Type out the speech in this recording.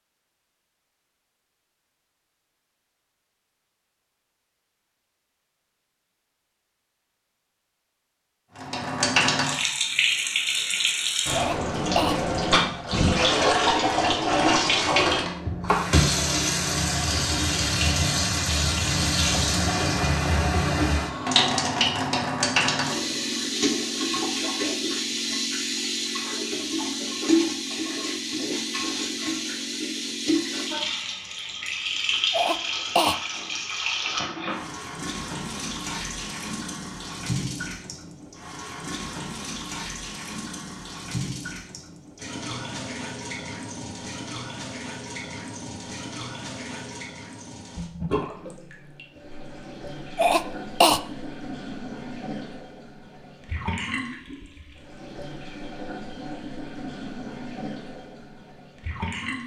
(no speech)